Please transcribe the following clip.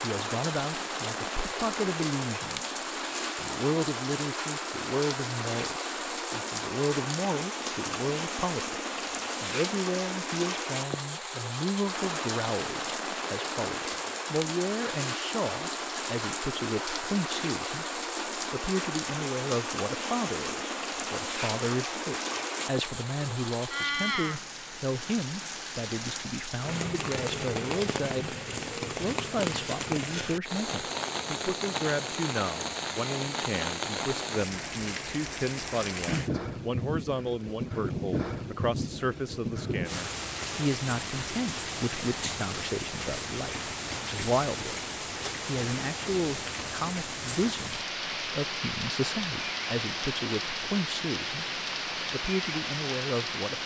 He has gone about like a pickpocket of illusions, from the world of literature to the world of morals, and from the world of morals to the world of politics, and everywhere he has gone innumerable growlers have followed him. Molière and Shaw, as he pitches it point seriously, appear to be unaware of what a father is, what a father is. As for the man who lost his temper, tell him that it is to be found in the grass by the roadside, close by the spot where you first met him. He quickly grabbed 2 knobs, one in each hand, and twisted them through 2 thin plotting lines, one horizontal and one vertical, across the surface of the scanner. He is not content with witty conversation about life, which is wild work. He has an actual comic vision of human society. As he pitches it point seriously, appear to be unaware of what a